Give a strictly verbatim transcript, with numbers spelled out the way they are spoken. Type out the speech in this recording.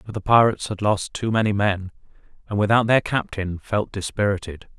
but the pirates had lost too many men, and without their captain felt dispirited.